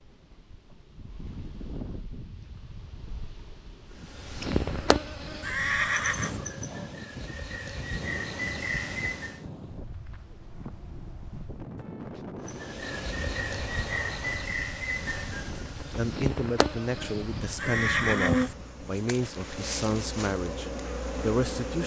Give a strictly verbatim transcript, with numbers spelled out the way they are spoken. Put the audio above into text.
An intimate connection with the Spanish monarch by means of his son's marriage. The restitution